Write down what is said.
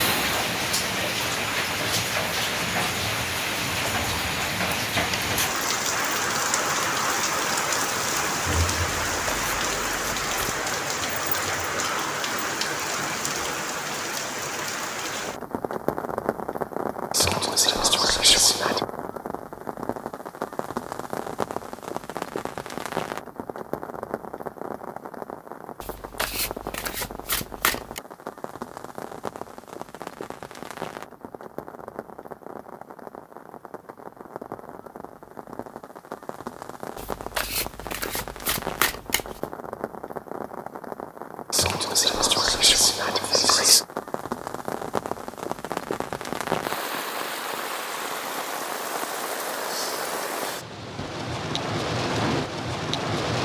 (no speech)